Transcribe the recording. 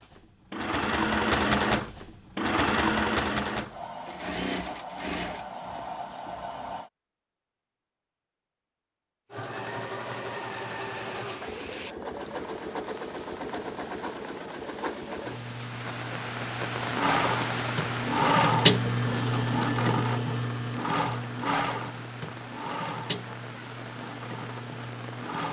(no speech)